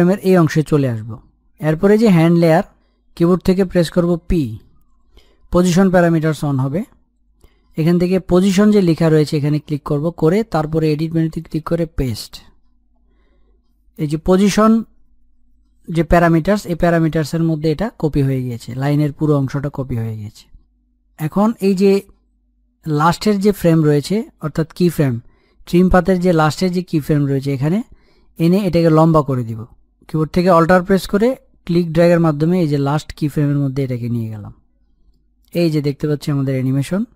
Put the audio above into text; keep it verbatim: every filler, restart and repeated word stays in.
ফ্রেমের এই অংশে চলে আসব। এরপরে যে হ্যান্ড লেয়ার, কিবোর্ড থেকে প্রেস করব পি, পজিশন প্যারামিটারস অন হবে। এখান থেকে পজিশন যে লেখা রয়েছে এখানে ক্লিক করব, করে তারপরে এডিট মেনুতে ক্লিক করে পেস্ট। এই যে পজিশন যে প্যারামিটারস, এই প্যারামিটারসের মধ্যে এটা কপি হয়ে গিয়েছে, লাইনের পুরো অংশটা কপি হয়ে গেছে। এখন এই যে লাস্টের যে ফ্রেম রয়েছে অর্থাৎ কি ফ্রেম, ট্রিম পাতের যে লাস্টের যে কি ফ্রেম রয়েছে এখানে এনে এটাকে লম্বা করে দিব। কিবোর্ড থেকে অল্টার প্রেস করে ক্লিক ড্র্যাগের মাধ্যমে এই যে লাস্ট কি ফ্রেমের মধ্যে এটাকে নিয়ে গেলাম। এই যে দেখতে পাচ্ছি আমাদের অ্যানিমেশন।